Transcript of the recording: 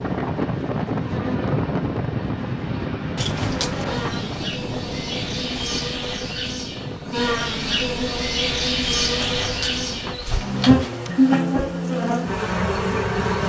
(no speech)